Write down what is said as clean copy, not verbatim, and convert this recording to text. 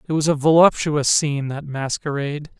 It was a voluptuous scene, that masquerade.